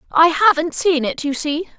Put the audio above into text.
I haven't seen it, you see.